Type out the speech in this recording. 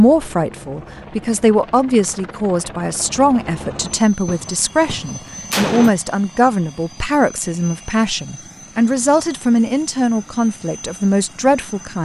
more frightful because they were obviously caused by a strong effort to temper with discretion an almost ungovernable paroxysm of passion, and resulted from an internal conflict of the most dreadful kind.